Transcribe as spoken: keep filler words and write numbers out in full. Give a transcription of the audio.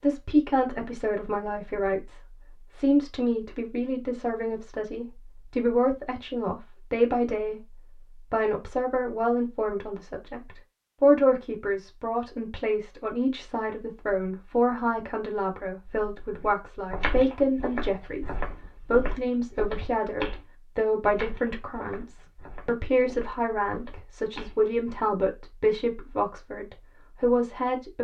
This piquant episode of my life, he writes, seems to me to be really deserving of study, to be worth etching off, day by day, by an observer well informed on the subject. Four doorkeepers brought and placed on each side of the throne four high candelabra filled with waxlight. Bacon and Jeffreys, both names overshadowed, though by different crimes, were peers of high rank, such as William Talbot, Bishop of Oxford, who was head of